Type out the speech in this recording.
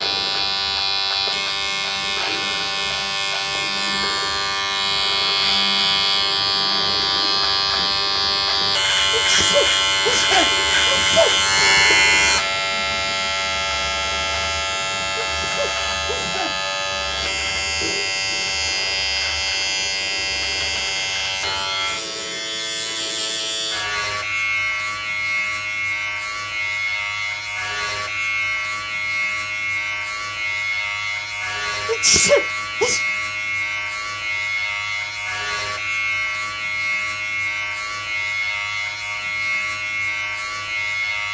(no speech)